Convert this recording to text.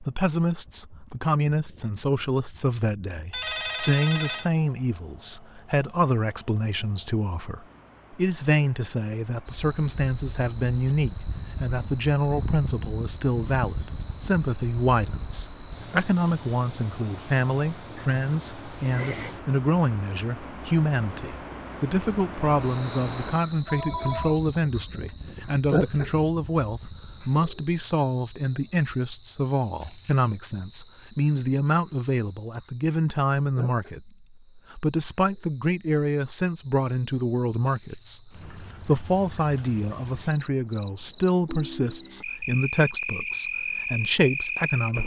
The pessimists, the communists and socialists of that day, seeing the same evils, had other explanations to offer. It is vain to say that the circumstances have been unique and that the general principle is still valid. Sympathy widens. Economic wants include family, friends, and, in a growing measure, humanity. The difficult problems of the concentrated control of industry and of the control of wealth must be solved in the interests of all. Economic sense means the amount available at the given time in the market. But despite the great area since brought into the world markets, the false idea of a century ago still persists in the textbooks and shapes economic